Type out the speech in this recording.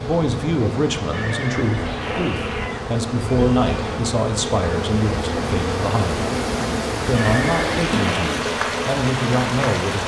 The boy's view of Richmond was in truth brief, as before night he saw its spires and roofs fade behind him. Then on not taking to it, having he could not know what his